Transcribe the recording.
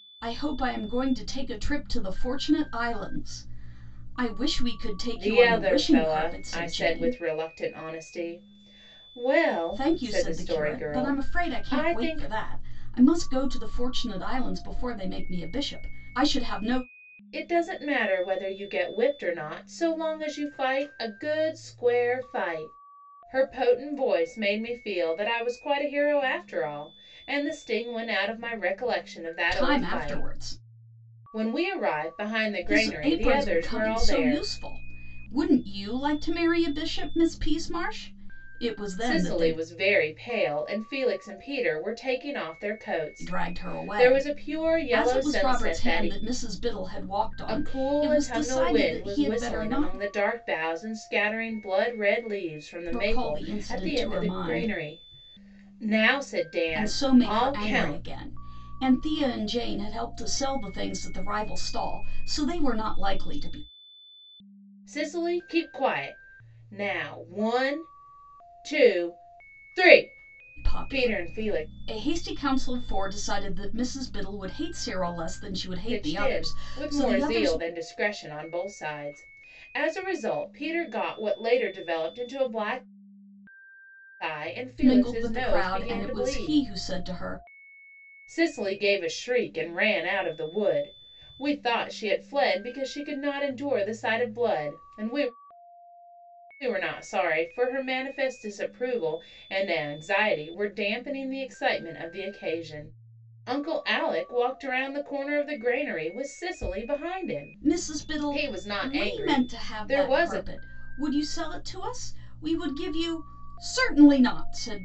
I hope I am going to take a trip to the Fortunate Islands. I wish we could take you on the wishing carpet, I said with reluctant honesty. Well, thank you, said the Story Girl, but I'm afraid I can't wait for that. I must go to the Fortunate Islands before they make me a bishop. I should have no... It doesn't matter whether you get whipped or not, so long as you fight a good square fight. Her potent voice made me feel that I was quite a hero after all, and the sting went out of my recollection of that old fight. Afterwards. When we arrived behind the granary, the others were all so there. Useful. Wouldn't you like to marry a bishop, Miss Peasemarsh? It was then Cicely was very pale, and Felix and Peter were taking off their coats. Dragged her away. There was a pure yellow sunset Robert's hand that Mrs. Biddle had walked on. A cool autumnal wind was whistling among the dark boughs and scattering blood-red leaves from the maple at the end of the granary. Now, said Dan, and so make her angry again. Anthea and Jane had helped to sell the things at the rival stall, so they were not likely to be. Cicely, keep quiet. Now, 1, 2, 3. Peter and Felix. A hasty council of 4 decided that Mrs. Biddle would hate Cyril less than she would hate the others. With more zeal than discretion on both sides. As a result, Peter got what later developed into a black eye, and Felix's nose began to bleed. It was he who said to her. Cicely gave a shriek and ran out of the wood. We thought she had fled because she could not endure the sight of blood, and we were not sorry, for her manifest disapproval and anxiety were dampening the excitement of the occasion. Uncle Alec walked around the corner of the granary with Cicely behind him. Mrs. Biddle, he was not angry. We meant to have that carpet. Would you sell it to us? We would give you... Certainly not, said